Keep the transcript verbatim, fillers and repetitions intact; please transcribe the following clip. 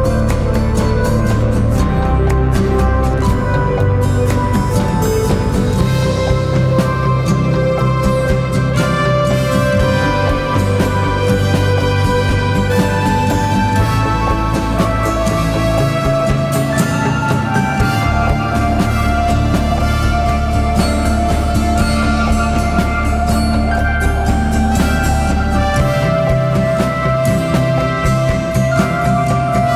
(no speech)